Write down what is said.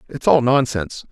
It's all nonsense.